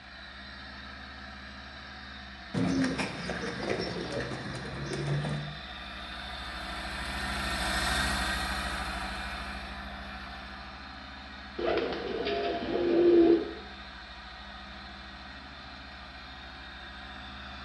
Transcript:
(no speech)